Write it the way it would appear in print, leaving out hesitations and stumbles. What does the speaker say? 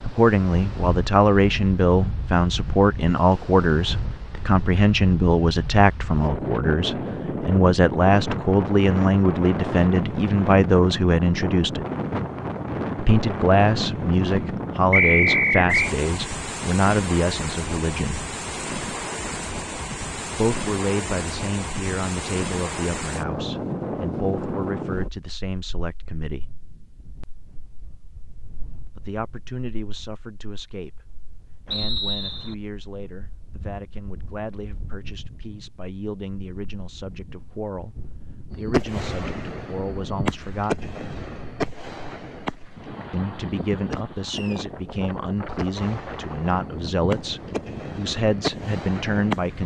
Accordingly, while the Toleration Bill found support in all quarters, the Comprehension Bill was attacked from all quarters, and was at last coldly and languidly defended even by those who had introduced it. Painted glass, music, holidays, fast days were not of the essence of religion. Both were laid by the same peer on the table of the upper house, and both were referred to the same select committee. But the opportunity was suffered to escape, and when, a few years later, the Vatican would gladly have purchased peace by yielding the original subject of quarrel, the original subject of quarrel was almost forgotten, to be given up as soon as it became unpleasing to a knot of zealots whose heads had been turned by